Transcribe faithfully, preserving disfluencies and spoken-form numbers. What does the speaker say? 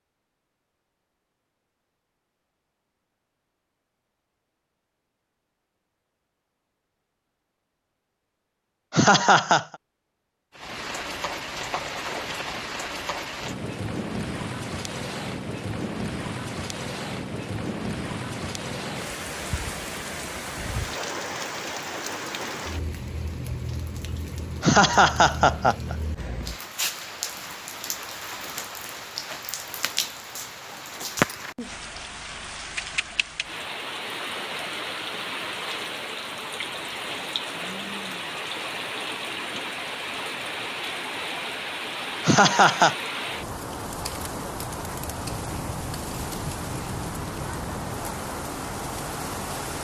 (no speech)